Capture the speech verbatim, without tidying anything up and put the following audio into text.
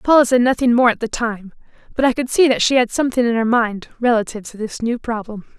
Paula said nothing more at the time, but I could see that she had something in her mind relative to this new problem.